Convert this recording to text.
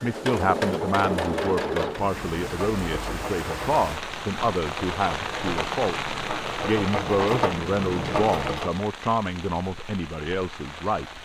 It may still happen that the man whose work was partially erroneous is greater far than others who have fewer faults. Gainsborough's and Reynolds' wrongs are more charming than almost anybody else's right.